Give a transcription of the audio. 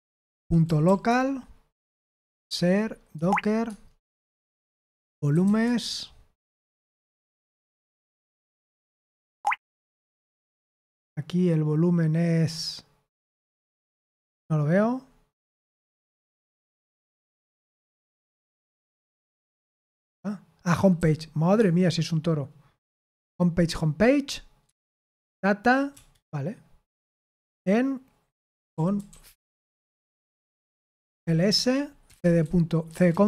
.local, share, docker, volumes. Aquí el volumen es... no lo veo. Homepage. Madre mía, si es un toro. Homepage. Data. Vale. Con ls cd